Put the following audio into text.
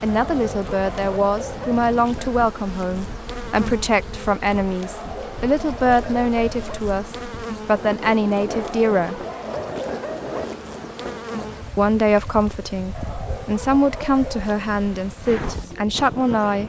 Another little bird there was, whom I longed to welcome home, and protect from enemies, a little bird no native to us, but than any native dearer. One day of comforting, and some would come to her hand and sit, and shut one eye,